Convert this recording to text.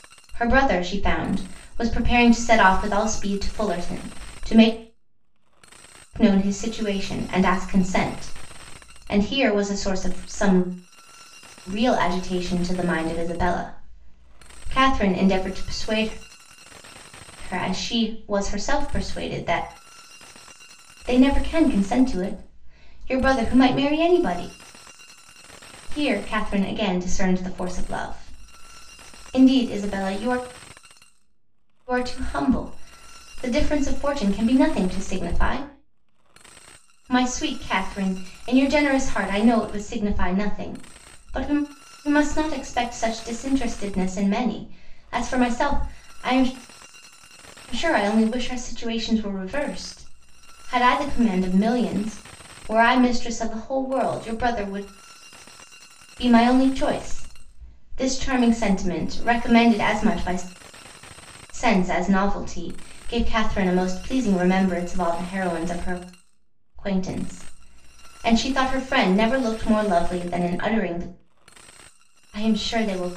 Her brother, she found, was preparing to set off with all speed to Fullerton, to make known his situation and ask consent, and here was a source of some real agitation to the mind of Isabella. Catherine endeavoured to persuade her, as she was herself persuaded, that they never can consent to it. Your brother, who might marry anybody. Here Catherine again discerned the force of love. Indeed, Isabella, you are too humble. The difference of fortune can be nothing to signify. My sweet Catherine, in your generous heart I know it would signify nothing. But we must not expect such disinterestedness in many. As for myself, I am sure I only wish our situations were reversed. Had I the command of millions, were I mistress of the whole world, your brother would be my only choice. This charming sentiment, recommended as much by sense as novelty, gave Catherine a most pleasing remembrance of all the heroines of her acquaintance, and she thought her friend never looked more lovely than in uttering the "I am sure they will